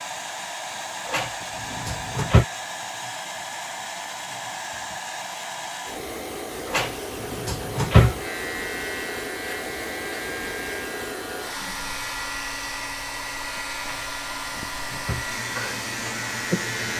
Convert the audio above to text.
(no speech)